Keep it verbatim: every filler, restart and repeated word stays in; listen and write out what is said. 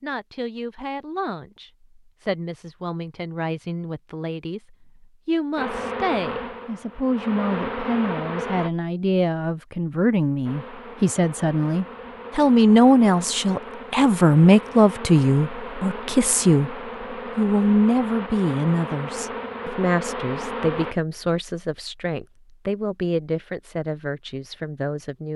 Not till you've had lunch," said Missus Wilmington, rising with the ladies. "You must stay." "I suppose you know that Penrose had an idea of converting me," he said suddenly. "Tell me no one else shall ever make love to you or kiss you. You will never be another's." If masters, they become sources of strength. They will be a different set of virtues from those of new